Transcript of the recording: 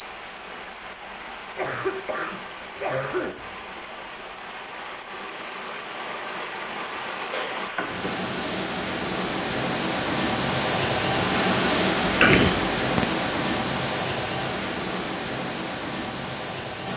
(no speech)